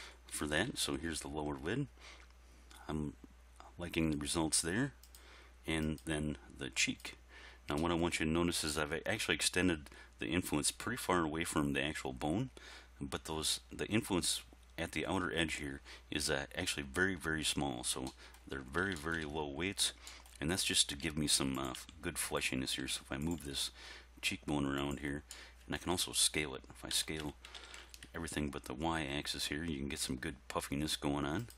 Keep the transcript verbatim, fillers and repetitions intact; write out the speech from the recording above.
for that. So here's the lower lid. I'm liking the results there. And then the cheek. Now what I want you to notice is I've actually extended the influence pretty far away from the actual bone, but those the influence at the outer edge here is uh, actually very very small, so they're very very low weights, and that's just to give me some uh, good fleshiness here. So if I move this cheekbone around here, and I can also scale it. If I scale everything but the y-axis here, you can get some good puffiness going on.